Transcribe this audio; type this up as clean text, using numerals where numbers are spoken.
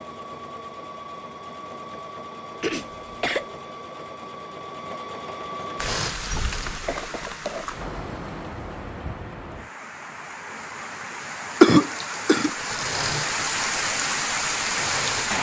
(no speech)